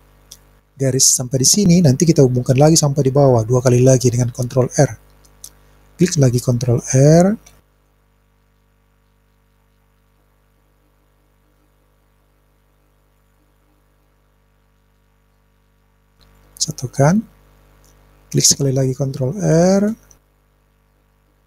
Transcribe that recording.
garis sampai di sini, nanti kita hubungkan lagi sampai di bawah 2 kali lagi dengan Ctrl R. Klik lagi Ctrl R. Satukan. Klik sekali lagi Ctrl R.